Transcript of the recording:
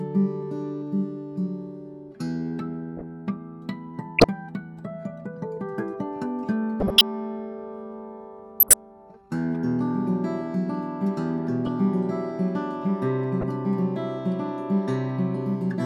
(no speech)